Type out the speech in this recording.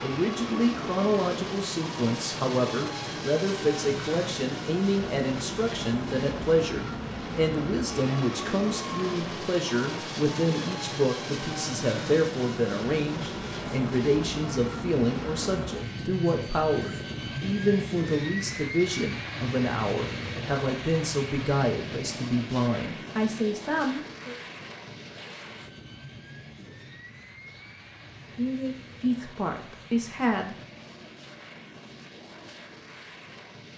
A rigidly chronological sequence, however, rather fits a collection aiming at instruction than at pleasure, and the wisdom which comes through pleasure within each book. The pieces have therefore been arranged in gradations of feeling or subject. Through what power, even for the least division of an hour, have I been so beguiled as to be blind? I see some. This part, this head.